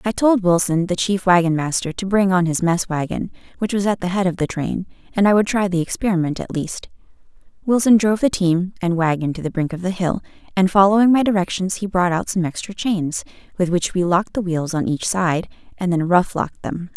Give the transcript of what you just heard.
I told Wilson, the chief wagon master, to bring on his mess wagon, which was at the head of the train, and I would try the experiment at least. Wilson drove the team and wagon to the brink of the hill, and following my directions he brought out some extra chains, with which we locked the wheels on each side, and then rough-locked them.